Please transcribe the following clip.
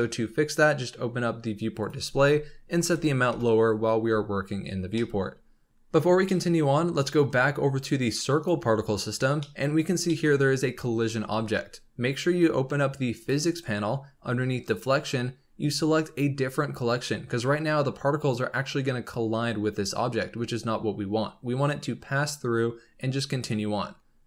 So to fix that, just open up the viewport display and set the amount lower while we are working in the viewport. Before we continue on, let's go back over to the circle particle system, and we can see here there is a collision object. Make sure you open up the physics panel. Underneath deflection, you select a different collection, because right now the particles are actually going to collide with this object, which is not what we want. We want it to pass through and just continue on.